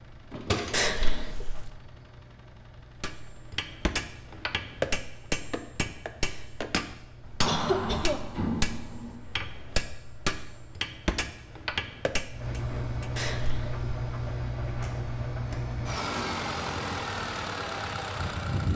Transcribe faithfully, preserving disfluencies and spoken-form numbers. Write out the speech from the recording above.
(no speech)